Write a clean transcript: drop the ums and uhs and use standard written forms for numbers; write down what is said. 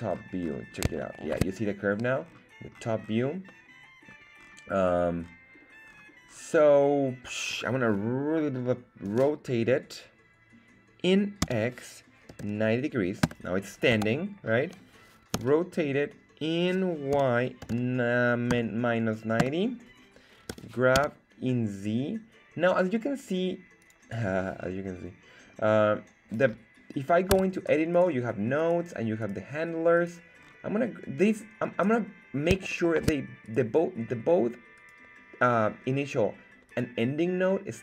top view. Check it out. Yeah, you see the curve now? The top view. So I'm gonna rotate it in X 90 degrees. Now it's standing, right? Rotate it in Y minus 90. Grab in Z. Now, as you can see, if I go into edit mode, you have nodes and you have the handlers. I'm gonna make sure the both initial and ending node is